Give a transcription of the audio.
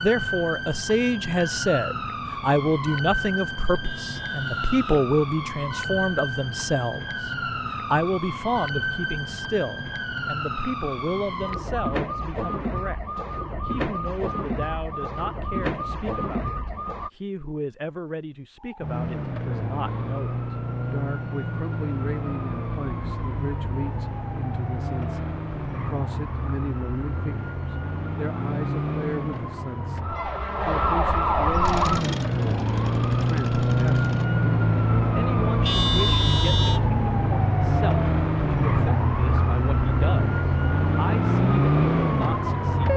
Therefore a sage has said, I will do nothing of purpose, and the people will be transformed of themselves. I will be fond of keeping still, and the people will of themselves become correct. He who knows the Tao does not care to speak about it. He who is ever ready to speak about it does not know it. Dark with crumbling railing and planks, the bridge leads into the sunset. Across it, many lonely figures, their eyes aflare with the sunset, their faces glowing in the storms. Anyone who wishes to get the kingdom for himself to effect this by what he does, I see that he will not succeed.